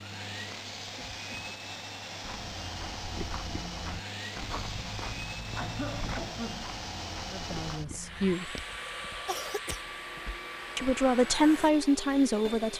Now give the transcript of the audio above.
Rebellious youth. You would rather 10,000 times over that